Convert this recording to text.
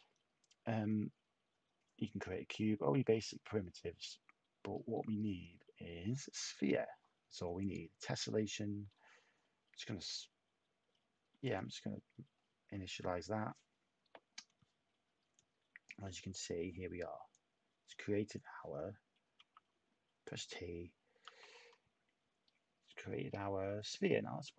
You can create a cube, all your basic primitives, but what we need is a sphere. That's all we need. Tessellation. I'm just going to initialize that. As you can see, here we are. It's created our, press T. It's created our sphere. Now let's